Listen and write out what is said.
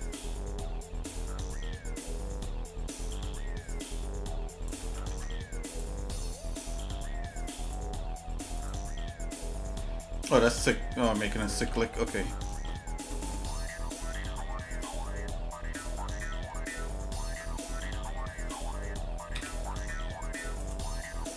Oh, that's sick. Oh, making a cyclic. Okay.